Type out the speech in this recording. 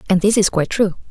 And this is quite true.